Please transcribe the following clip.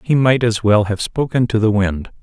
He might as well have spoken to the wind.